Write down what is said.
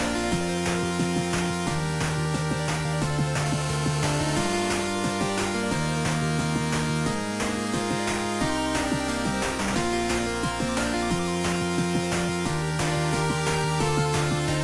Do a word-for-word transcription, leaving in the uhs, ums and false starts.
(no speech)